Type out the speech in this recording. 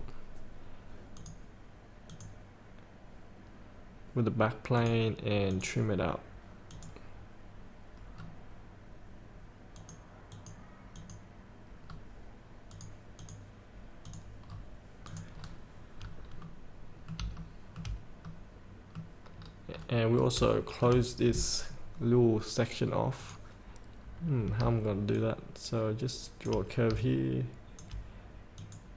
with the back plane and trim it out. And we also close this little section off. How am I going to do that? So just draw a curve here